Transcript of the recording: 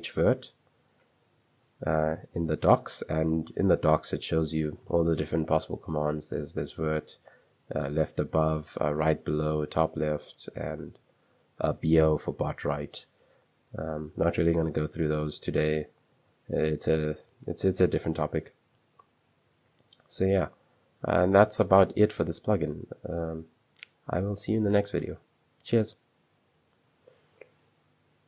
vert in the docs, and in the docs it shows you all the different possible commands. There's vert, left above, right below, top left, and BO for bot right. Not really going to go through those today. It's a different topic. So yeah, and that's about it for this plugin. I will see you in the next video. Cheers.